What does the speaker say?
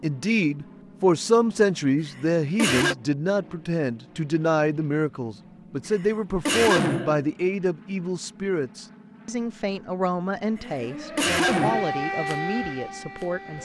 Indeed, for some centuries, the heathens did not pretend to deny the miracles, but said they were performed by the aid of evil spirits. Faint aroma and taste, and quality of immediate support and